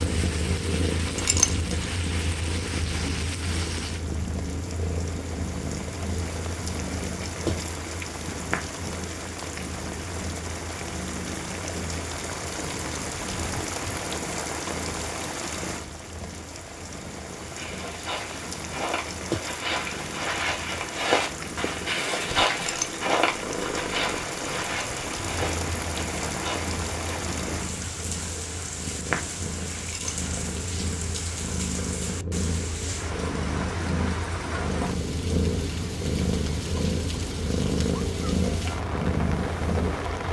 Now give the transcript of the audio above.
(no speech)